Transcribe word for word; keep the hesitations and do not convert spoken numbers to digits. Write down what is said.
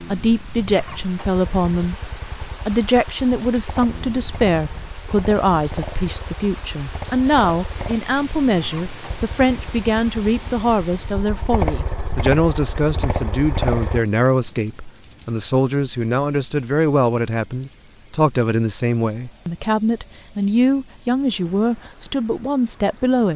A deep dejection fell upon them, a dejection that would have sunk to despair could their eyes have pierced the future. And now, in ample measure, the French began to reap the harvest of their folly. The generals discussed in subdued tones their narrow escape, and the soldiers, who now understood very well what had happened, talked of it in the same way. And the cabinet, and you, young as you were, stood but one step below it.